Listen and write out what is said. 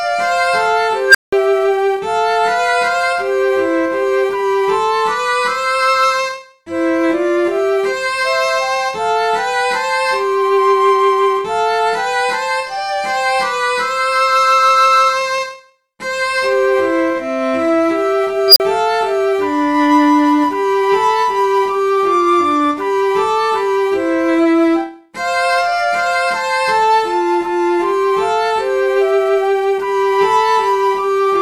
(no speech)